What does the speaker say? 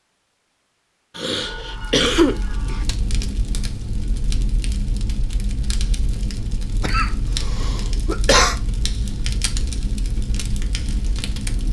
(no speech)